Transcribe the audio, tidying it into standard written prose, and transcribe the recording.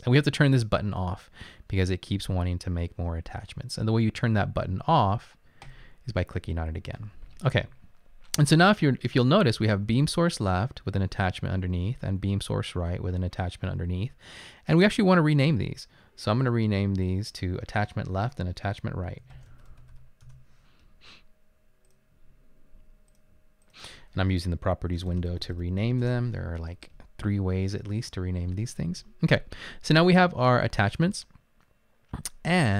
And we have to turn this button off because it keeps wanting to make more attachments. And the way you turn that button off is by clicking on it again. Okay. And so now if you'll notice, we have beam source left with an attachment underneath and beam source right with an attachment underneath. And we actually want to rename these. So I'm going to rename these to attachment left and attachment right. And I'm using the properties window to rename them. There are like 3 ways at least to rename these things. Okay, so now we have our attachments. And